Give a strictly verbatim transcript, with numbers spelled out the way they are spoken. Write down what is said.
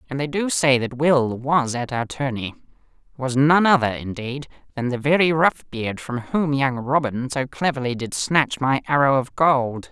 And they do say that Will was at our tourney. Was none other, indeed, than the very Roughbeard from whom young Robin so cleverly did snatch my arrow of gold.